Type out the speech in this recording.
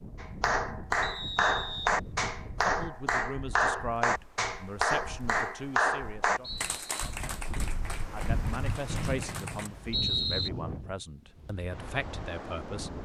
Coupled with the rumours described and the reception of the two serious doctors, had left manifest traces upon the features of everyone present, and they had effected their purpose